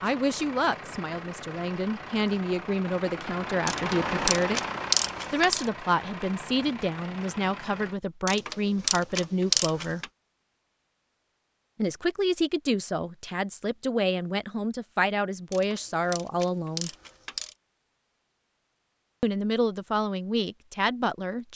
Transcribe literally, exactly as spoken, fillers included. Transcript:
"I wish you luck," smiled Mister Langdon, handing the agreement over the counter after he had prepared it. The rest of the plot had been seeded down and was now covered with a bright green carpet of new clover. And as quickly as he could do so, Tad slipped away and went home to fight out his boyish sorrow all alone. In the middle of the following week, Tad Butler,